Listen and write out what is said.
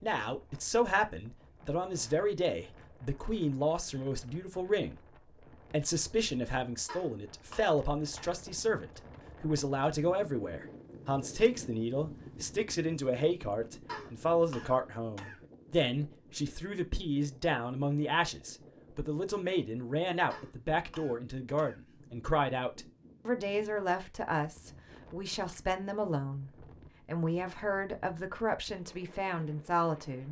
Now, it so happened that on this very day, the queen lost her most beautiful ring, and suspicion of having stolen it fell upon this trusty servant, who was allowed to go everywhere. Hans takes the needle, sticks it into a hay cart, and follows the cart home. Then, she threw the peas down among the ashes, but the little maiden ran out at the back door into the garden, and cried out, "Whatever days are left to us, we shall spend them alone, and we have heard of the corruption to be found in solitude.